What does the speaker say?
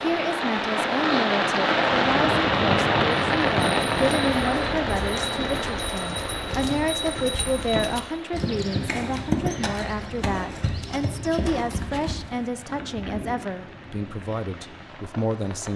Here is Meta's own narrative of the rising course of their true love, given in one of her letters to Richardson, a narrative which will bear 100 readings and 100 more after that, and still be as fresh and as touching as ever. Being provided with more than a single